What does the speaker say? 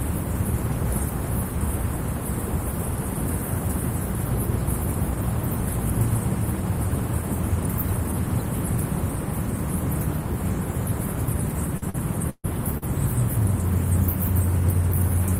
(no speech)